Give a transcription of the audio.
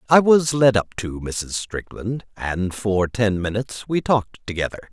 I was led up to Mrs. Strickland, and for 10 minutes we talked together.